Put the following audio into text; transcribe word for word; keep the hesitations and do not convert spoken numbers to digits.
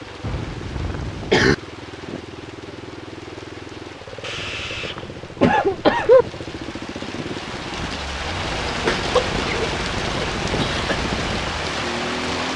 (no speech)